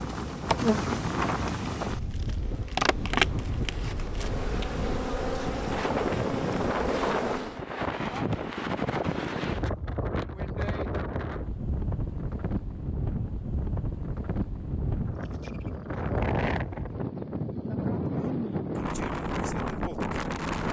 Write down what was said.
Windy.